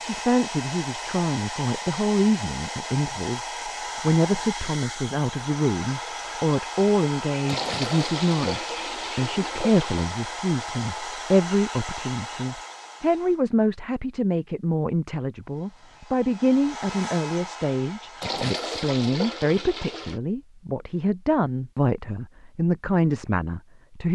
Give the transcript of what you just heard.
He fancied he was trying for it the whole evening at intervals, whenever Sir Thomas was out of the room, or at all engaged with Mrs. Norris, and should carefully refuse him every opportunity. Henry was most happy to make it more intelligible by beginning at an earlier stage and explaining very particularly what he had done. Invite her in the kindest manner